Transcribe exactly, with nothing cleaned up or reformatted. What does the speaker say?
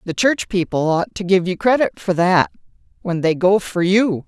The church people ought to give you credit for that when they go for you.